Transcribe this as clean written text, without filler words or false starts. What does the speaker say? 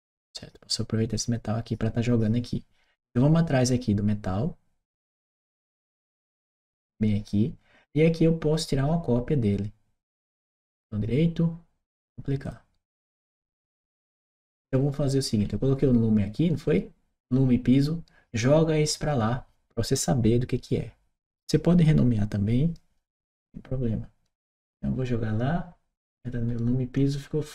certo? Posso aproveitar esse metal aqui para estar jogando aqui. Então vamos atrás aqui do metal. Bem aqui. E aqui eu posso tirar uma cópia dele. Botão direito, duplicar. Então vou fazer o seguinte, eu coloquei o lume aqui, não foi? Lume piso, joga esse para lá, para você saber do que é. Você pode renomear também, não tem problema. Então eu vou jogar lá, meu lume piso ficou